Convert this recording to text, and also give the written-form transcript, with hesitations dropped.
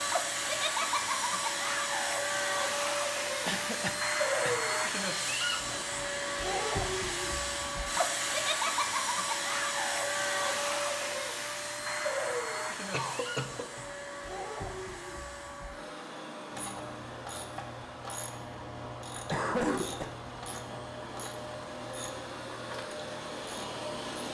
(no speech)